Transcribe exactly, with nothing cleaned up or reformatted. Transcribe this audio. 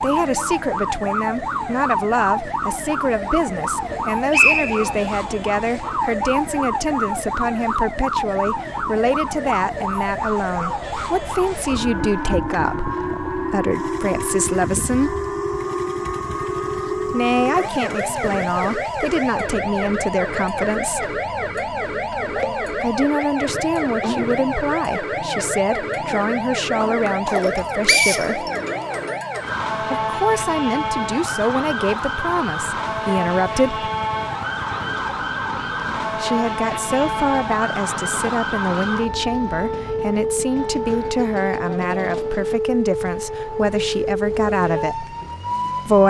They had a secret between them, not of love, a secret of business, and those interviews they had together, her dancing attendance upon him perpetually, related to that and that alone. "What fancies you do take up?" uttered Francis Levison. "Nay, I can't explain all. They did not take me into their confidence." "I do not understand what you would imply," she said, drawing her shawl around her with a fresh shiver. "Of course I meant to do so when I gave the promise," he interrupted. She had got so far about as to sit up in the windy chamber, and it seemed to be to her a matter of perfect indifference whether she ever got out of it.